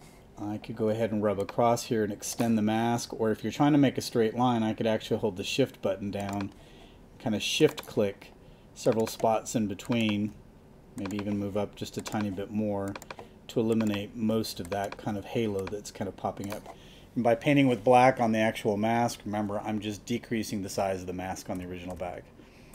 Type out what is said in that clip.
I could go ahead and rub across here and extend the mask, or if you're trying to make a straight line, I could actually hold the shift button down, kind of shift click several spots in between, maybe even move up just a tiny bit more to eliminate most of that kind of halo that's kind of popping up. And by painting with black on the actual mask, remember, I'm just decreasing the size of the mask on the original bag.